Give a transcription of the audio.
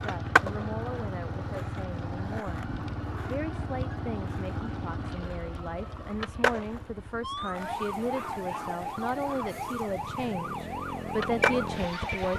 breath, and Romola went out without saying any more. Very slight things make epochs in married life, and this morning, for the first time, she admitted to herself not only that Tito had changed, but that he had changed towards